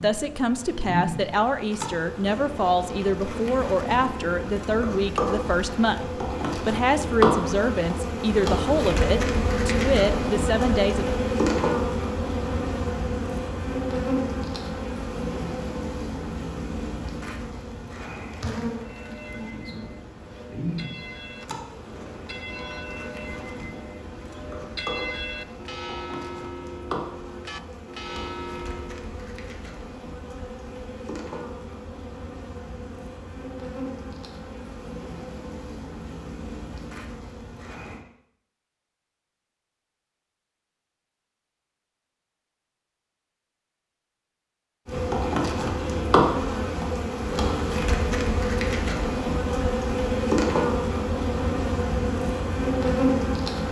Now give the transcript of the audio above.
Thus it comes to pass that our Easter never falls either before or after the 3rd week of the 1st month, but has for its observance either the whole of it, to wit, the 7 days of